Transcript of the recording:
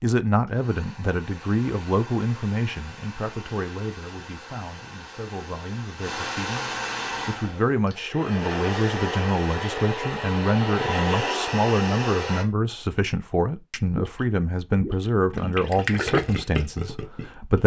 Is it not evident that a degree of local information and preparatory labor would be found in the several volumes of their proceedings, which would very much shorten the labors of the general legislature and render a much smaller number of members sufficient for it? Of freedom has been preserved under all these circumstances, but